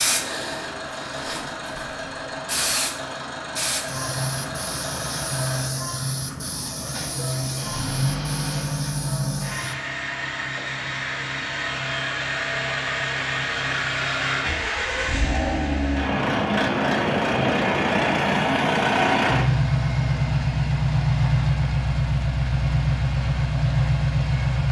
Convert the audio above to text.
(no speech)